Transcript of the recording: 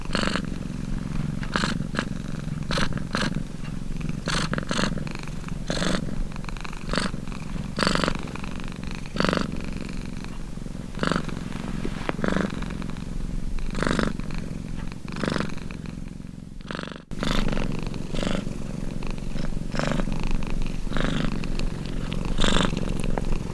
(no speech)